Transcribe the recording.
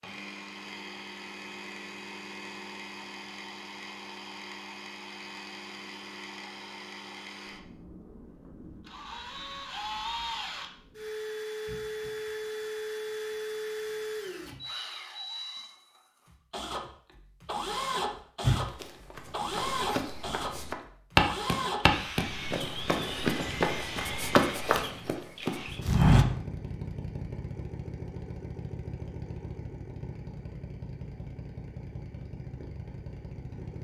(no speech)